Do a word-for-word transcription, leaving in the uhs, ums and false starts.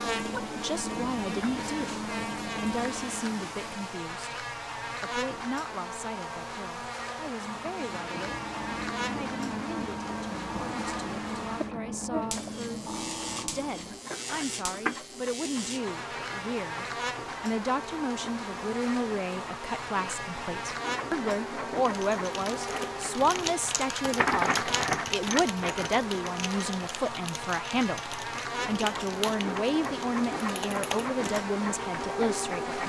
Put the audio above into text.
just why I didn't do it, and Darcy seemed a bit confused. But they had not lost sight of that hill. I was very wide awake, and I didn't really attach any importance to it until after I saw her dead. I'm sorry, but it wouldn't do. Weird. And the doctor motioned to the glittering array of cut glass and plate. Burglar, or whoever it was, swung this statue of the closet. It would make a deadly one using the foot end for a handle. And Doctor Warren waved the ornament in the air over the dead woman's head to illustrate what